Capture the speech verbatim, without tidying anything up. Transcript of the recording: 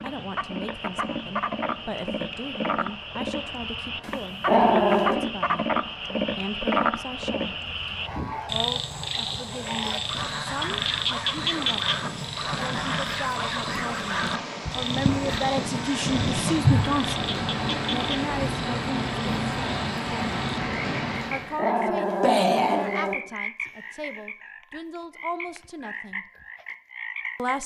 I don't want to make things happen, but if they do happen, I shall try to keep cool and thoughts about me. And perhaps I shall. Oh, I've forgiven you. Some have even loved me. I don't think that God has not pardoned me. Our memory of that execution pursues me constantly. Nothing matters if I think it's going to stop. Our common fate, our appetite at table, dwindled almost to nothing. Last